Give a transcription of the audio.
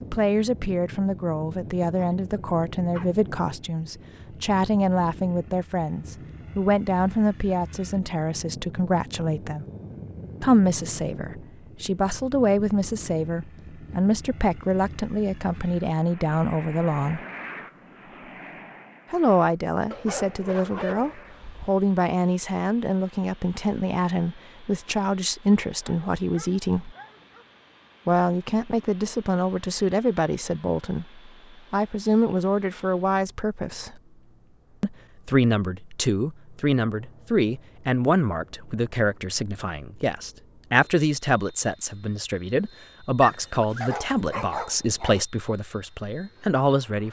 Players appeared from the grove at the other end of the court in their vivid costumes, chatting and laughing with their friends, who went down from the piazzas and terraces to congratulate them. "Come, Mrs. Savor." She bustled away with Mrs. Savor, and Mr. Peck reluctantly accompanied Annie down over the lawn. "Hello, Idella," he said to the little girl, holding by Annie's hand and looking up intently at him with childish interest in what he was eating. "Well, you can't make the discipline over to suit everybody," said Bolton. "I presume it was ordered for a wise purpose." 3 numbered 2, 3 numbered 3, and 1 marked with a character signifying guest. After these tablet sets have been distributed, a box called the tablet box is placed before the first player, and all is ready